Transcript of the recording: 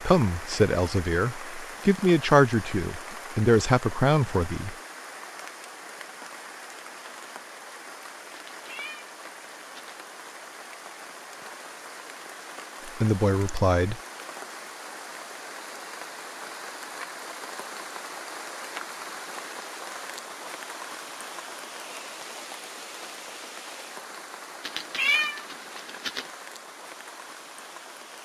"Come," said Elzevir, "give me a charge or two, and there is half a crown for thee." And the boy replied,